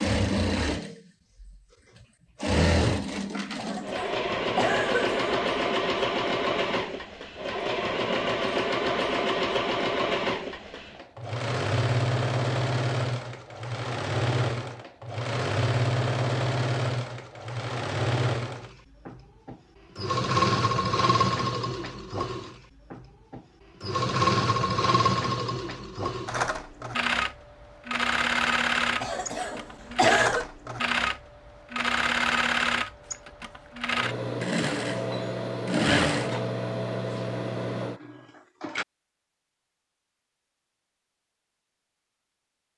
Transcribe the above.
(no speech)